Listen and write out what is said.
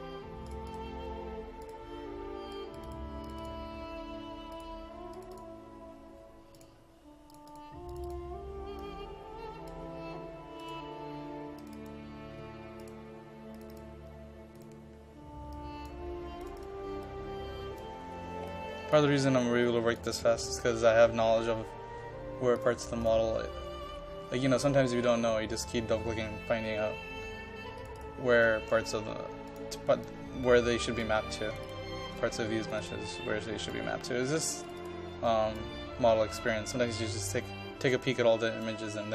Part of the reason I'm able to work this fast is because I have knowledge of where parts of the model, like, you know, sometimes if you don't know, you just keep double clicking, finding out where parts of where they should be mapped to, parts of these meshes where they should be mapped to. Is this model experience? Sometimes you just take a peek at all the images and